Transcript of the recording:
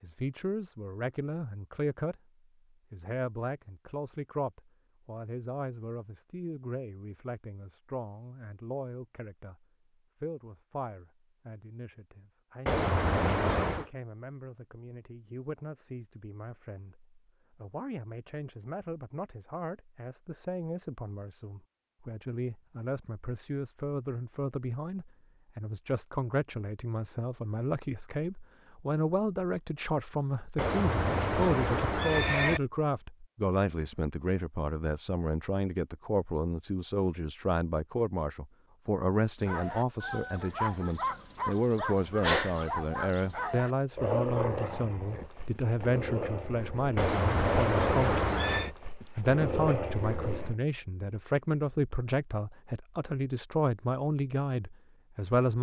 His features were regular and clear-cut, his hair black and closely cropped, while his eyes were of a steel gray, reflecting a strong and loyal character, filled with fire and initiative. I knew that if I became a member of the community, you would not cease to be my friend. A warrior may change his metal, but not his heart, as the saying is upon Barsoom. Gradually, I left my pursuers further and further behind, and I was just congratulating myself on my lucky escape when a well-directed shot from the cruiser exploded and caught my little craft. Golightly spent the greater part of that summer in trying to get the corporal and the 2 soldiers tried by court-martial for arresting an officer and a gentleman. They were, of course, very sorry for their error. They realized for how long discernible did I have ventured to flash my name on my compass. And then I found, to my consternation, that a fragment of the projectile had utterly destroyed my only guide, as well as